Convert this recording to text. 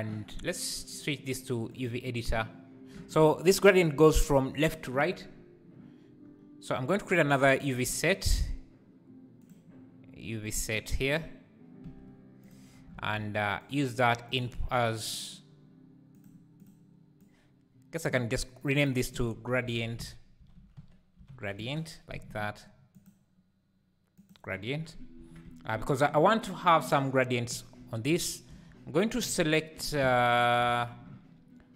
And let's switch this to UV editor. So this gradient goes from left to right. So I'm going to create another UV set here, and use that as, I guess I can just rename this to gradient like that, gradient, because I want to have some gradients on this. I'm going to select